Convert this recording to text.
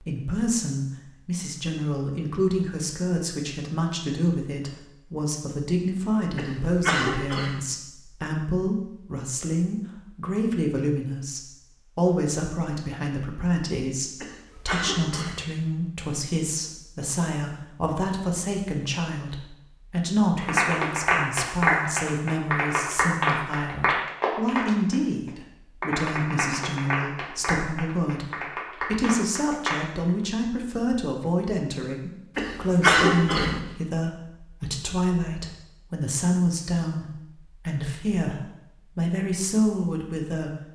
In person, Mrs. General, including her skirts which had much to do with it, was of a dignified and imposing appearance, ample, rustling, gravely voluminous, always upright behind the proprieties. Touch not that ring, 'twas his, the sire, of that forsaken child, and not his relics can inspire save memories sin-defiled. Why, indeed, returned Mrs. General, stopping the word. It is a subject on which I prefer to avoid entering. Close the window hither, at twilight, when the sun was down, and fear, my very soul would wither